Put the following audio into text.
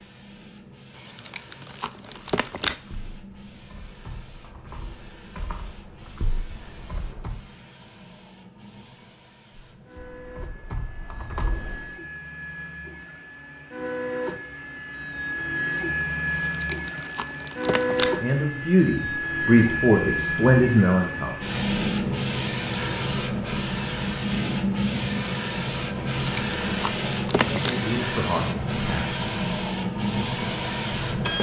And of beauty breathed forth its splendid melancholy. For August.